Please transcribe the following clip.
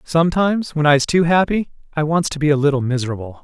Sometimes, when I's too happy, I wants to be a little miserable.